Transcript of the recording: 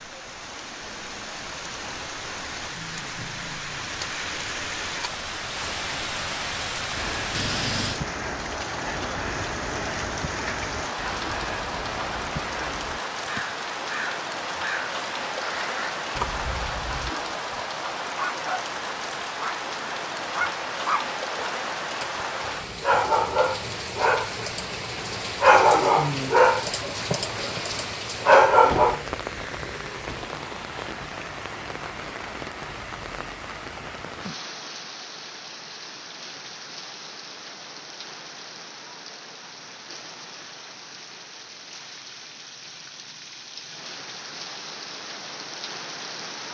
(no speech)